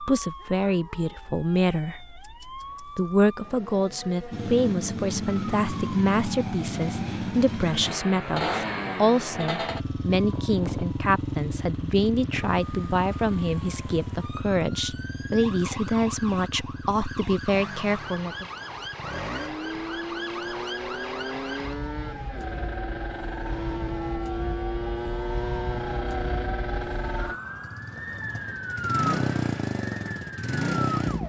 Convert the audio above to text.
was a very beautiful mirror, the work of a goldsmith famous for his fantastic masterpieces in the precious metals. Also, many kings and captains had vainly tried to buy from him his gift of courage. Ladies who dance much ought to be very careful not to